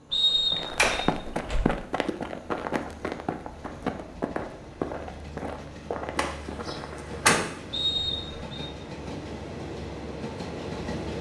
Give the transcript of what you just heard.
(no speech)